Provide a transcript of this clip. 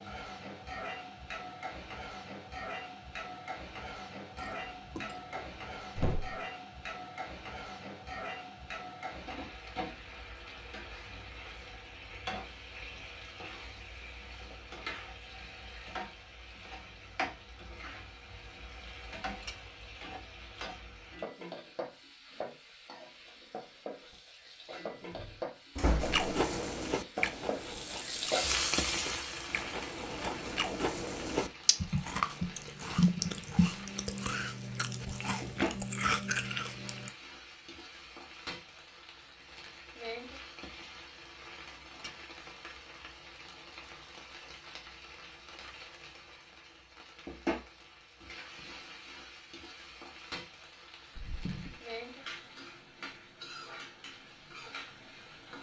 Verde.